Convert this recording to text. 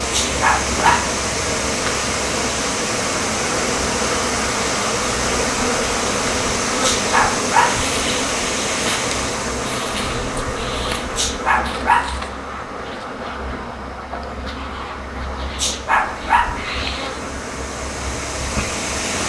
(no speech)